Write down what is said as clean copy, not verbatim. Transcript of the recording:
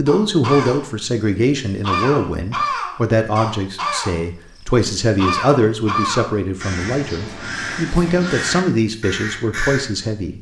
Those who hold out for segregation in a whirlwind, or that objects, say, twice as heavy as others would be separated from the lighter, you point out that some of these fishes were twice as heavy.